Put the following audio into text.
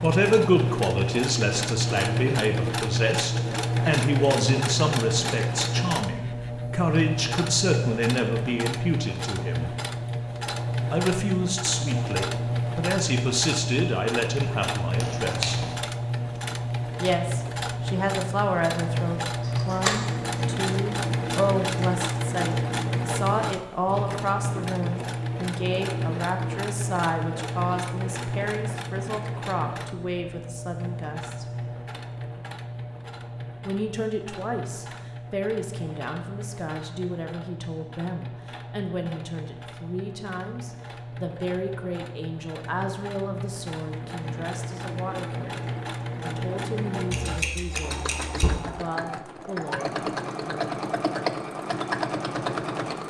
Whatever good qualities Lester Slagbehaven possessed, and he was in some respects charming, courage could certainly never be imputed to him. I refused sweetly, but as he persisted, I let him have my address. Yes, she has a flower at her throat. 1, 2, oh, blessed sight. I saw it all across the room, and gave a rapturous sigh which caused Miss Perry's frizzled crop to wave with a sudden gust. When he turned it twice, fairies came down from the sky to do whatever he told them, and when he turned it 3 times, the very great angel Azrael of the sword came dressed as a water carrier, and told him the news of the 3 worlds, above, below,